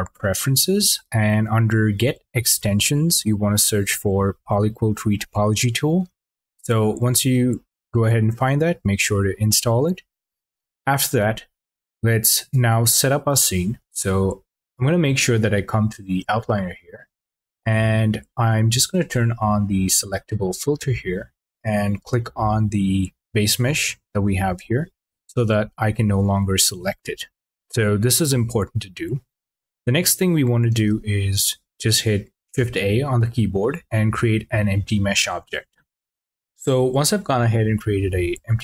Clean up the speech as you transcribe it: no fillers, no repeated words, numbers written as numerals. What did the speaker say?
preferences, and under Get Extensions, you want to search for Polyquill Tree Topology Tool. So once you go ahead and find that, make sure to install it. After that, let's now set up our scene. So I'm going to make sure that I come to the outliner here, and I'm just going to turn on the selectable filter here and click on the base mesh that we have here so that I can no longer select it. So this is important to do. The next thing we want to do is just hit Shift-A on the keyboard and create an empty mesh object. So once I've gone ahead and created an empty